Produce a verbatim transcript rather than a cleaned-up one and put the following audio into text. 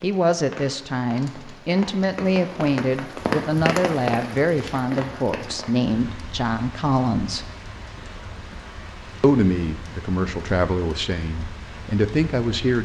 He was at this time intimately acquainted with another lad very fond of books named John Collins. To me, the commercial traveler was saying, and to think I was here